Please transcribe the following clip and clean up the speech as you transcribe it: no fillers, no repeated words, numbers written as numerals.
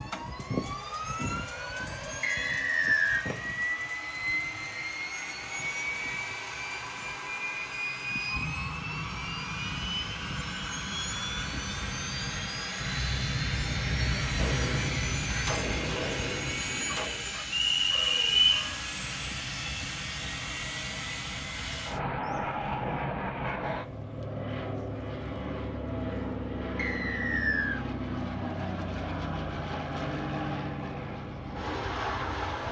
(no speech)